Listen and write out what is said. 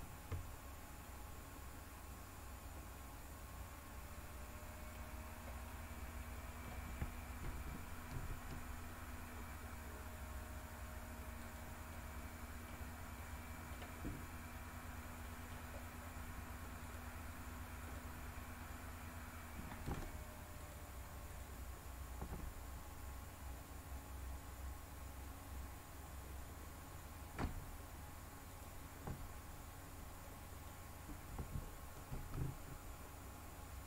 (no speech)